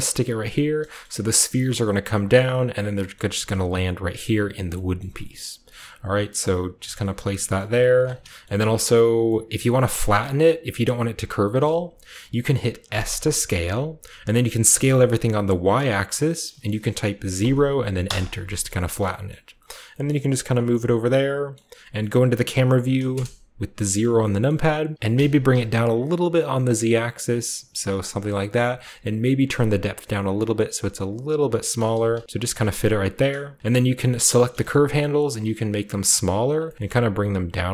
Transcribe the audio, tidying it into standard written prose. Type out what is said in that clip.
stick it right here. So the spheres are going to come down and then they're just going to land right here in the wooden piece. All right, so just kind of place that there. And then also, if you want to flatten it, if you don't want it to curve at all, you can hit S to scale, and then you can scale everything on the Y-axis, and you can type 0 and then enter just to kind of flatten it. And then you can just kind of move it over there and go into the camera view with the 0 on the numpad, and maybe bring it down a little bit on the Z-axis, so something like that, and maybe turn the depth down a little bit so it's a little bit smaller, so just kind of fit it right there. And then you can select the curve handles and you can make them smaller and kind of bring them down